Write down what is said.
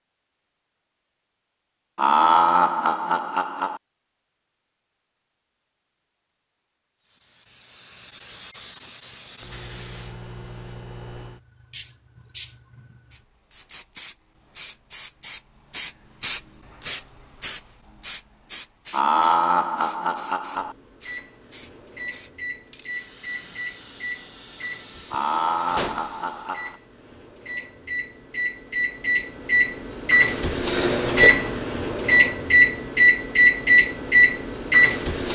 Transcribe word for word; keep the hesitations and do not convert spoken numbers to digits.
(no speech)